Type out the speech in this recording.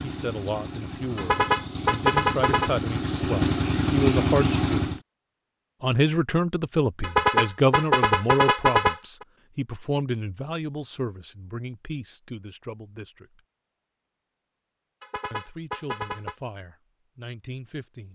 He said a lot in a few words. He didn't try to cut me slack. He was a hard student. On his return to the Philippines as governor of the Moro province, he performed an invaluable service in bringing peace to this troubled district. And 3 children in a fire, 1915.